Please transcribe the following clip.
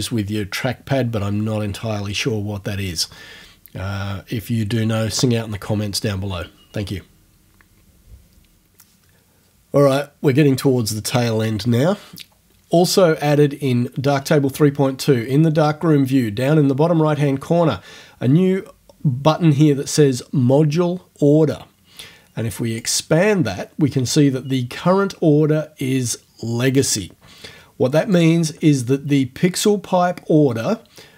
with your trackpad, but I'm not entirely sure what that is. If you do know, sing out in the comments down below. Thank you. All right, we're getting towards the tail end now. Also added in Darktable 3.2, in the darkroom view, down in the bottom right-hand corner, a new button here that says Module Order. And if we expand that, we can see that the current order is Legacy. What that means is that the PixelPipe order